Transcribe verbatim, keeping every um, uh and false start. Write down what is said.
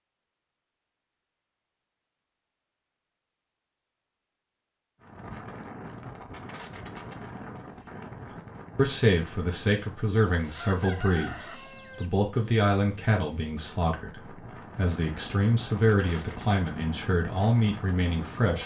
were saved for the sake of preserving the several breeds, the bulk of the island cattle being slaughtered, as the extreme severity of the climate ensured all meat remaining fresh